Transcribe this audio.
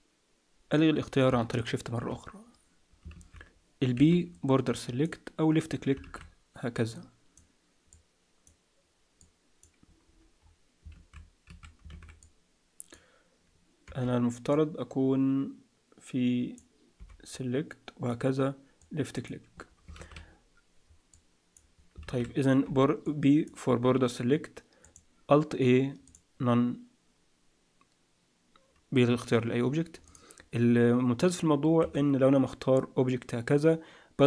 ألغي الاختيار عن طريق شيفت مرة أخرى. البي بوردر سيلكت أو ليفت كليك هكذا. أنا المفترض أكون في سيلكت وهكذا ليفت كليك. طيب إذن بي فور بوردر سيلكت، Alt A none بيلغي اختيار لأي اوبجكت. الممتاز في الموضوع إن لو أنا مختار اوبجكت هكذا